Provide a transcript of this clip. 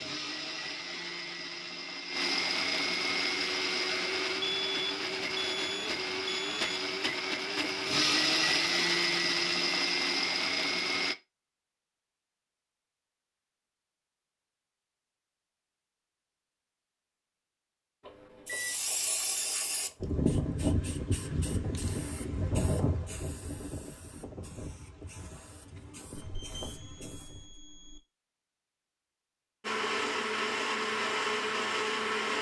(no speech)